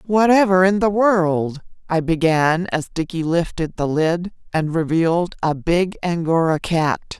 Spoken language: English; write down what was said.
"Whatever in the world?" I began as Dickie lifted the lid and revealed a big Angora cat.